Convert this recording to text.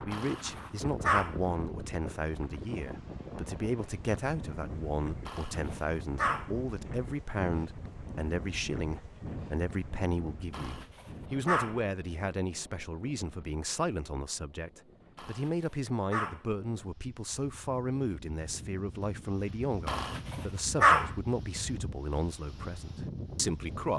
To be rich is not to have 1 or 10,000 a year, but to be able to get out of that 1 or 10,000 all that every pound and every shilling and every penny will give you. He was not aware that he had any special reason for being silent on the subject, but he made up his mind that the Burtons were people so far removed in their sphere of life from Lady Ongar that the subject would not be suitable in Onslow Crescent. Simply cross